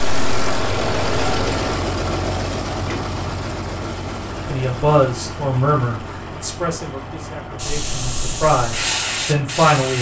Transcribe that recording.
A buzz or murmur expressive of disapprobation and surprise, then finally